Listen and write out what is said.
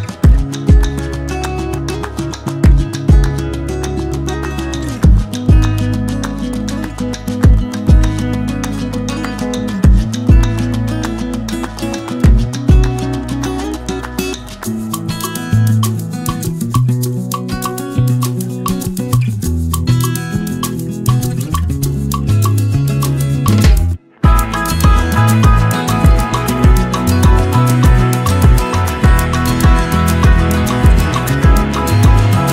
(no speech)